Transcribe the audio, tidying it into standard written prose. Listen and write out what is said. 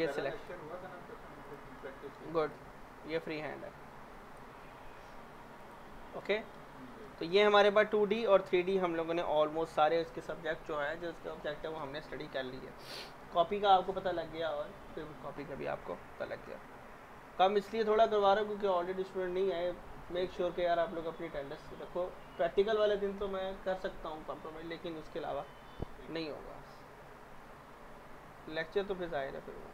ये select, good, ये free hand है। ओके, तो ये हमारे पास 2D और 3D हम लोगों ने ऑलमोस्ट सारे उसके सब्जेक्ट जो है, जो उसके ऑब्जेक्ट है वो हमने स्टडी कर ली है। कॉपी का आपको पता लग गया और फिर कॉपी का भी आपको पता लग गया। कम इसलिए थोड़ा करवा रहा हूँ क्योंकि ऑलरेडी स्टूडेंट नहीं है। मेक श्योर कि यार आप लोग अपनी अटेंडेंस रखो। प्रैक्टिकल वाले दिन तो मैं कर सकता हूँ कॉम्प्रोमाइज़, लेकिन उसके अलावा नहीं होगा। लेक्चर तो फिर जाहिर है फिर